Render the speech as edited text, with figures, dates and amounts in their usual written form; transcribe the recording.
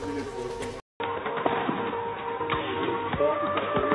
(no speech)